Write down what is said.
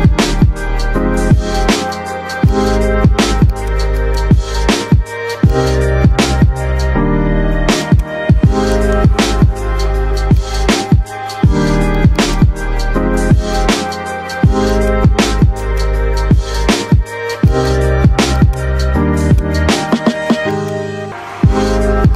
(no speech)